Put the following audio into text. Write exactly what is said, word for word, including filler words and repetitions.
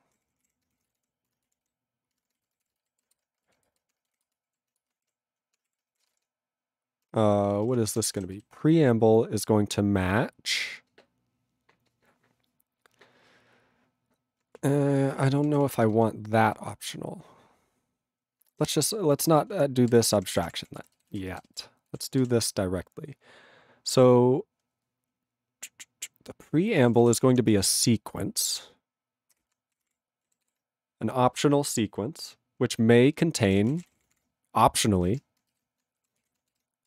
Uh, what is this going to be? Preamble is going to match. Uh, I don't know if I want that optional. Let's just, let's not uh, do this abstraction yet. Let's do this directly. So the preamble is going to be a sequence, an optional sequence, which may contain, optionally,